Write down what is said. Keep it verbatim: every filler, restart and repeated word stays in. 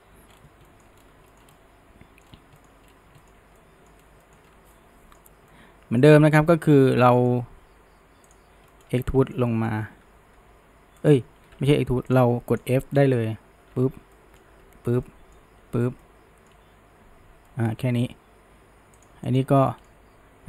เหมือนเดิมนะครับก็คือเรา extrude ลงมาเอ้ยไม่ใช่ extrude เรากด F ได้เลยปึ๊บปึ๊บปึ๊บอ่าแค่นี้อันนี้ก็